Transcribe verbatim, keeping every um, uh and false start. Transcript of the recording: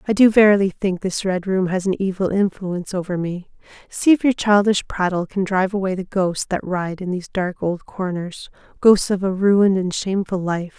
I do verily think this red room has an evil influence over me. See if your childish prattle can drive away the ghosts that ride in these dark old corners, ghosts of a ruined and shameful life.